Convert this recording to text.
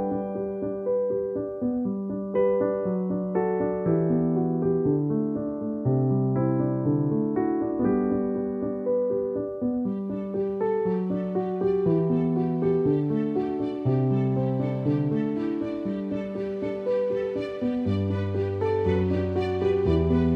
(no speech)